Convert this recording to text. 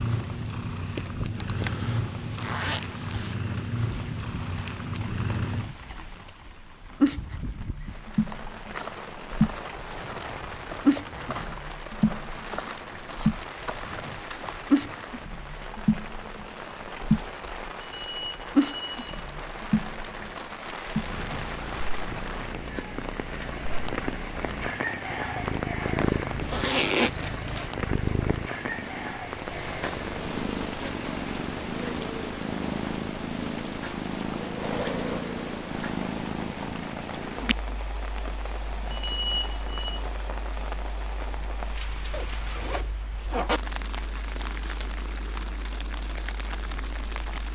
(no speech)